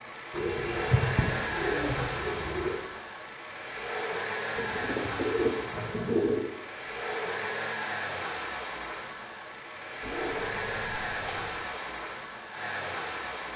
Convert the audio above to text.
(no speech)